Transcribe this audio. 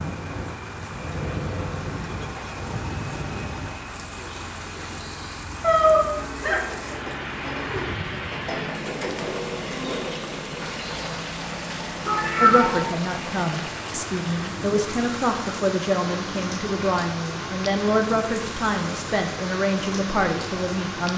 Rufford had not come. Excuse me, it was 10 o'clock before the gentlemen came into the drawing room, and then Lord Rufford's time was spent in arranging the party for the meet on